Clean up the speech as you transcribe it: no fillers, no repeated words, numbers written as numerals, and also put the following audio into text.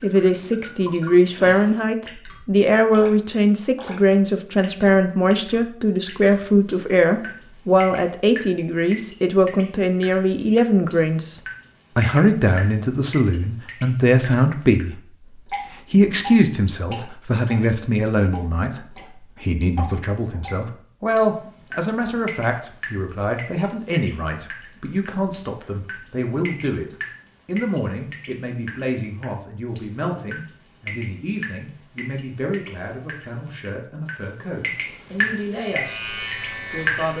If it is 60 degrees Fahrenheit, the air will retain 6 grains of transparent moisture to the square foot of air, while at 80 degrees it will contain nearly 11 grains. I hurried down into the saloon and there found B. He excused himself for having left me alone all night. He need not have troubled himself. "Well, as a matter of fact," he replied, "they haven't any right, but you can't stop them. They will do it. In the morning it may be blazing hot and you will be melting, and in the evening you may be very glad of a flannel shirt and a fur coat." "En jullie leer, wil Father